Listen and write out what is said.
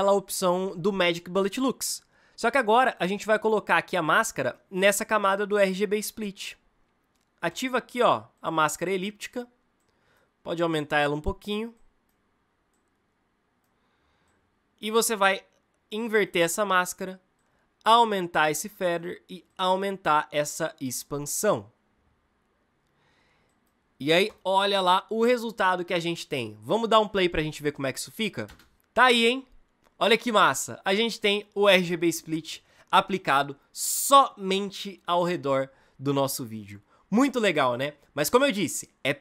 opção do Magic Bullet Looks. Só que agora a gente vai colocar aqui a máscara nessa camada do RGB Split. Ativa aqui, ó, a máscara elíptica. Pode aumentar ela um pouquinho. E você vai inverter essa máscara, aumentar esse feather e aumentar essa expansão. E aí, olha lá o resultado que a gente tem. Vamos dar um play pra gente ver como é que isso fica? Tá aí, hein? Olha que massa. A gente tem o RGB Split aplicado somente ao redor do nosso vídeo. Muito legal, né? Mas como eu disse, é